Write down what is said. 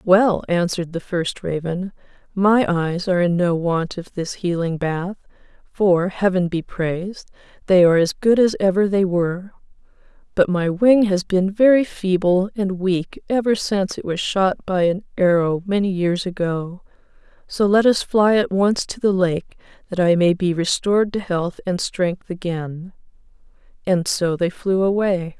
"Well," answered the first raven, "my eyes are in no want of this healing bath, for, heaven be praised, they are as good as ever they were. But my wing has been very feeble and weak ever since it was shot by an arrow many years ago. So let us fly at once to the lake, that I may be restored to health and strength again." And so they flew away.